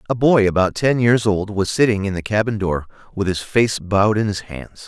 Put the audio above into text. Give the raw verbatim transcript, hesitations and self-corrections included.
A boy about ten years old was sitting in the cabin door with his face bowed in his hands.